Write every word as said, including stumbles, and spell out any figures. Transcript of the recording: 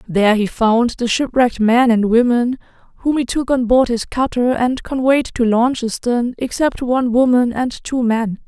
There he found the shipwrecked men and women, whom he took on board his cutter and conveyed to Launceston, except one woman and two men.